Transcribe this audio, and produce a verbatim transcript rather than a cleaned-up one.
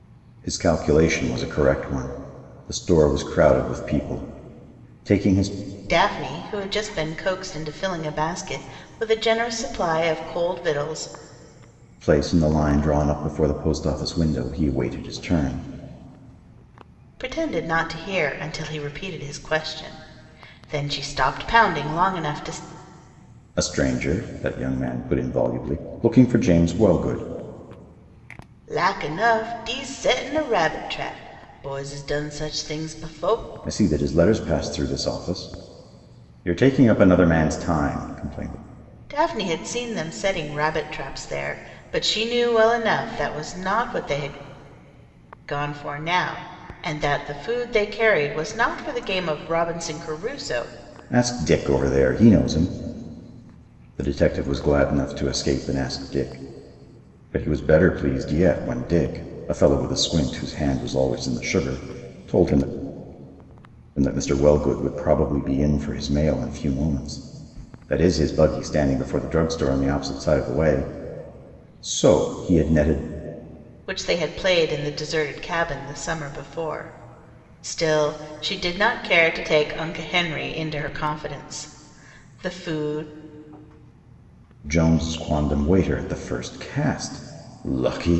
His calculation was a correct one. The store was crowded with people. Taking his... Daphne, who had just been coaxed into filling a basket with a generous supply of cold victuals, place in the line drawn up before the post office window, he awaited his turn. Pretended not to hear until he repeated his question. Then she stopped pounding long enough to... A stranger, that young man put in volubly, looking for James Wellgood. Like enough, Dee's setting a rabbit trap. Boys has done such things before. I see that his letters passed through this office. You're taking up another man's time, complained. Daphne had seen them setting rabbit traps there, but she knew well enough that was not what they had gone for now, and that the food they carried was not for the game of Robinson Crusoe. Ask Dick over there, he knows him. The detective was glad enough to escape and ask Dick. But he was better pleased yet when Dick, a fellow with a squint whose hand was always in the sugar, told him that, and that Mister Wellgood would probably be in for his mail in a few moments. That is, his buggy standing before the drugstore on the opposite side of the way. So he had netted... which they had played in the deserted cabin the summer before. Still, she did not care to take Uncle Henry into her confidence. The food... Jones's quondam waiter at the first cast. Lucky.